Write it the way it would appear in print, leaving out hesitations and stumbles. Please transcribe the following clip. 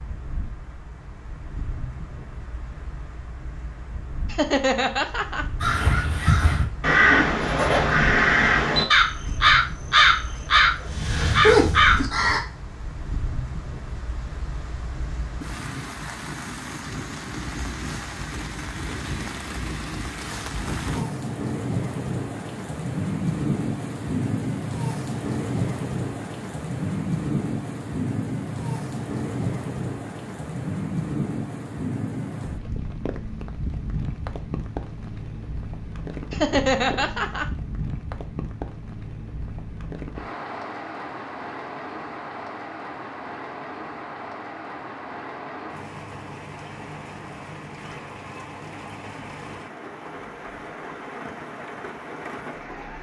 (no speech)